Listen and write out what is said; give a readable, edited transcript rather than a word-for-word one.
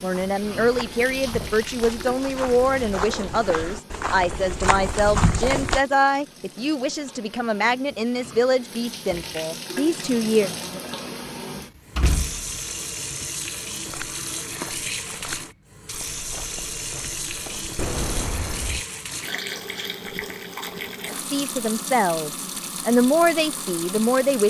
Learning at an early period that virtue was its only reward and a wish in others, I says to myself, Jim, says I, if you wishes to become a magnet in this village, be sinful. These 2 years. See to themselves, and the more they see, the more they wish